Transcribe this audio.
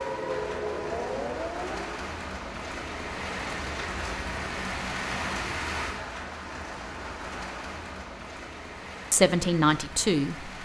1792,